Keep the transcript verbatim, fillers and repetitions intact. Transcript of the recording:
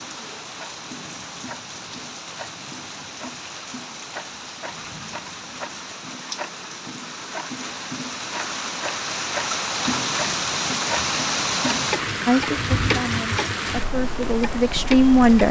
I just looked at him, at first with a look of extreme wonder.